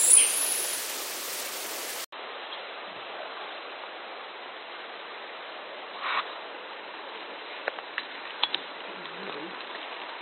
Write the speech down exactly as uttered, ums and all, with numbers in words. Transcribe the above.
(no speech)